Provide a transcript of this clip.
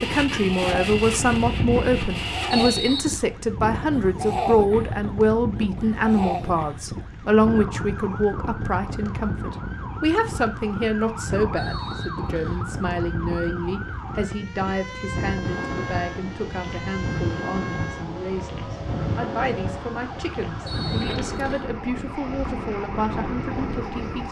The country, moreover, was somewhat more open, and was intersected by hundreds of broad and well-beaten animal paths, along which we could walk upright in comfort. "We have something here not so bad," said the German, smiling knowingly, as he dived his hand into the bag and took out a handful of almonds and raisins. "I'd buy these for my chickens." And he discovered a beautiful waterfall about 150 feet